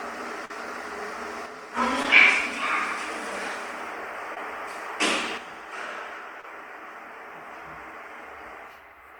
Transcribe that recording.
(no speech)